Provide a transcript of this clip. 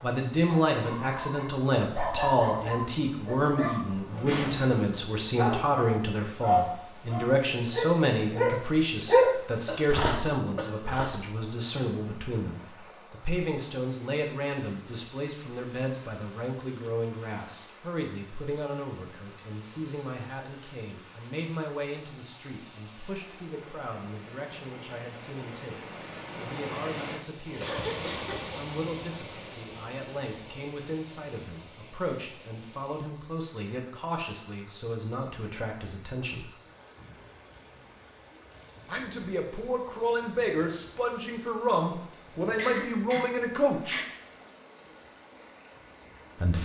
By the dim light of an accidental lamp, tall, antique, worm-eaten, wooden tenements were seen tottering to their fall, in directions so many and capricious that scarce the semblance of a passage was discernible between them. The paving stones lay at random, displaced from their beds by the rankly growing grass. Hurriedly putting on an overcoat and seizing my hat and cane, I made my way into the street and pushed through the crowd in the direction which I had seen him take, for he had already disappeared. With some little difficulty I at length came within sight of him, approached, and followed him closely, yet cautiously, so as not to attract his attention. I'm to be a poor crawling beggar sponging for rum when I might be roaming in a coach. And